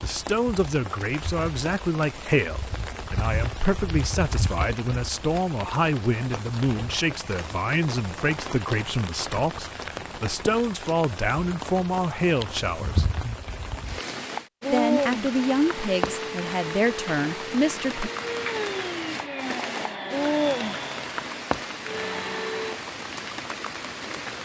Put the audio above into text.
The stones of their grapes are exactly like hail, and I am perfectly satisfied that when a storm or high wind and the moon shakes their vines and breaks the grapes from the stalks, the stones fall down and form our hail showers. Then, after the young pigs had had their turn, Mr. Pig